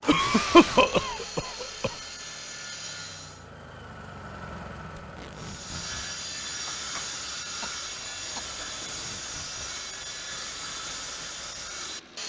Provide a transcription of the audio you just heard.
(no speech)